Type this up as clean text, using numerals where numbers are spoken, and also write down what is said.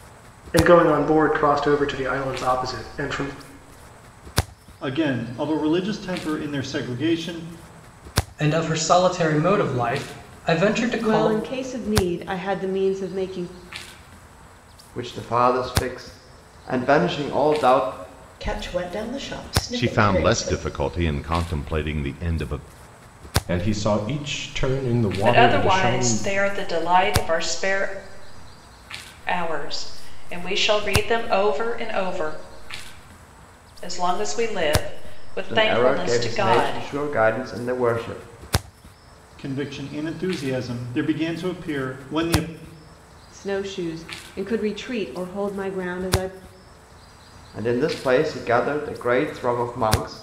and going on board crossed over to the islands opposite, and from... Again, of a religious temper in their segregation, and of her solitary mode of life, I ventured to call... Well, in case of need, I had the means of making... which the fathers fixed, and banishing all doubt... Ketch went down the shop, she found less difficulty in contemplating the end of a... And he saw each turn in the water... But otherwise, they are the delight of our spare hours, and we shall read them over and over, as long as we live, with thankfulness to God. Sure guidance in their worship. Conviction and enthusiasm there began to appear when the snowshoes, and could retreat or hold my ground as I... And in this place he gathered a great throng of monks,